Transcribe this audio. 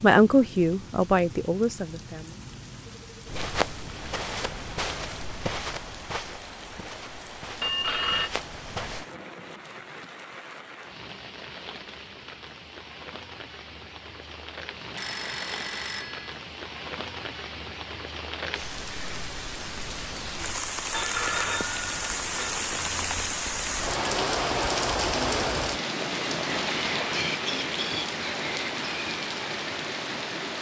My Uncle Hugh, albeit the oldest of the family,